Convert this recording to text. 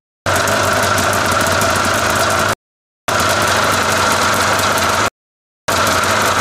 (no speech)